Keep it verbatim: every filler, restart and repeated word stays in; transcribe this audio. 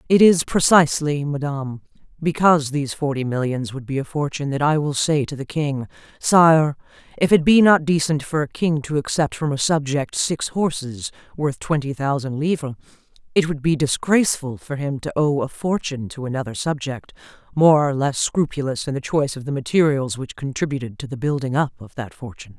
It is precisely, madame, because these forty millions would be a fortune that I will say to the king, Sire, if it be not decent for a king to accept from a subject six horses worth twenty thousand livres, it would be disgraceful for him to owe a fortune to another subject, more or less scrupulous in the choice of the materials which contributed to the building up of that fortune.